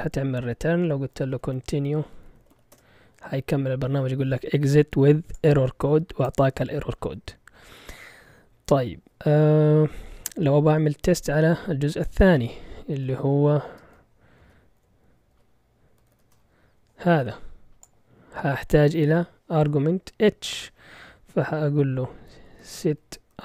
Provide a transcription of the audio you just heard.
هتعمل ريتيرن. لو قلت له كونتينيو هيكمل البرنامج يقول لك exit with error code واعطاك الايرور كود. طيب لو بعمل تيست على الجزء الثاني اللي هو هذا، هحتاج الى argument h، فهقول له set